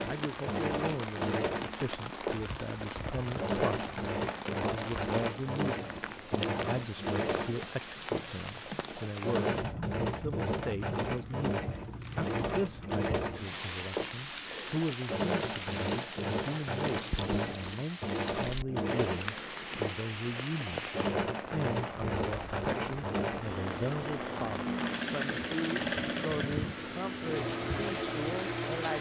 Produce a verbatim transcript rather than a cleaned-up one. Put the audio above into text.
Agriculture alone is not sufficient to establish permanent prosperity as with laws removed and magistrates to execute them. In a word, a civil state was needed. After this hypothesis introduction, who would be forced to believe that the human race can be immense family of living in those reunions, and under the protection of a venerable father. But the food, clothing, comfort, preschool, and